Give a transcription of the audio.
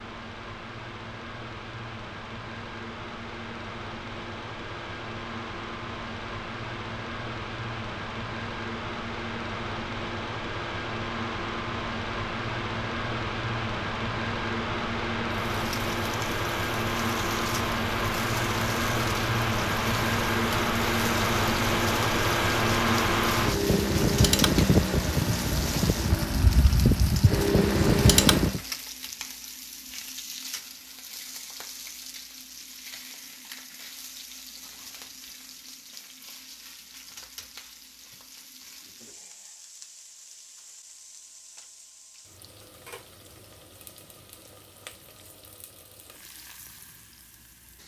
(no speech)